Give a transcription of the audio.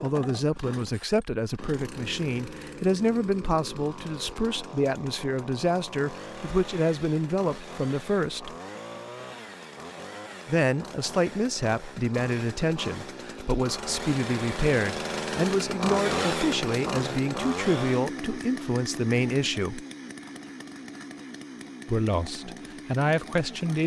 Although the Zeppelin was accepted as a perfect machine, it has never been possible to disperse the atmosphere of disaster with which it has been enveloped from the first. Then, a slight mishap demanded attention, but was speedily repaired, and was ignored officially as being too trivial to influence the main issue. We're lost, and I have questioned the